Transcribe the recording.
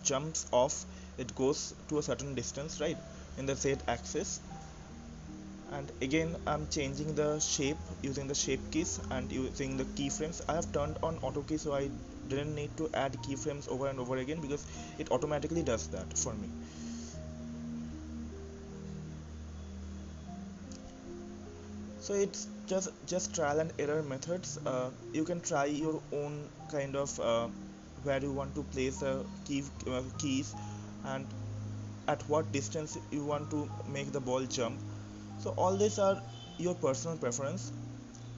jumps off, it goes to a certain distance, right, in the Z axis. And again I'm changing the shape using the shape keys and using the keyframes. I have turned on auto key, so I didn't need to add keyframes over and over again because it automatically does that for me. So it's just trial and error methods. You can try your own kind of where you want to place the keys and at what distance you want to make the ball jump. So all these are your personal preference.